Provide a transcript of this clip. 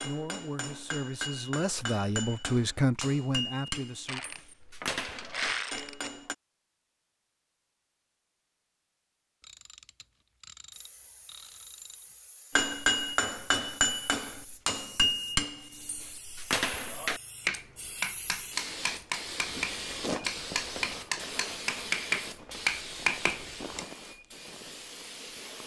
Nor were his services less valuable to his country when, after the